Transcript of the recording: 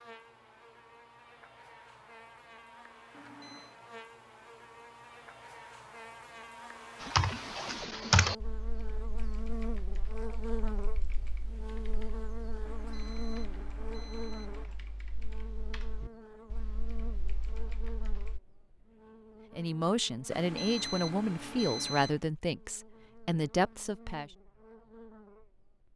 And emotions at an age when a woman feels rather than thinks, and the depths of passion.